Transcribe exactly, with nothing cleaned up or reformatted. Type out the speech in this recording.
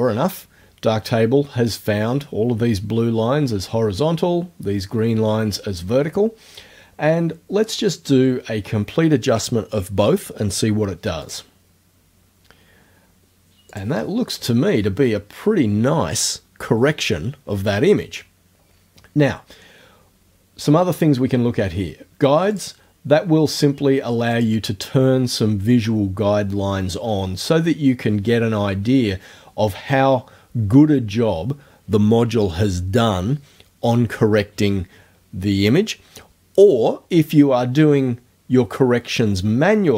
Sure enough, Darktable has found all of these blue lines as horizontal, these green lines as vertical, and let's just do a complete adjustment of both and see what it does. And that looks to me to be a pretty nice correction of that image. Now, some other things we can look at here. Guides, that will simply allow you to turn some visual guidelines on so that you can get an idea of how good a job the module has done on correcting the image. Or if you are doing your corrections manually,